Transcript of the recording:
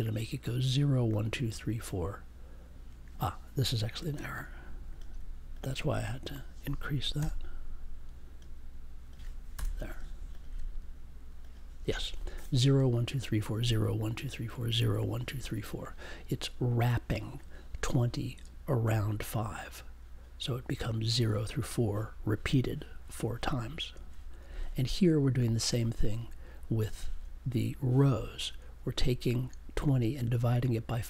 to make it go 0, 1, 2, 3, 4. Ah, this is actually an error. That's why I had to increase that. There. Yes. 0, 1, 2, 3, 4, 0, 1, 2, 3, 4, 0, 1, 2, 3, 4. It's wrapping 20 around 5. So it becomes 0 through 4 repeated 4 times. And here we're doing the same thing with the rows. We're taking 20 and dividing it by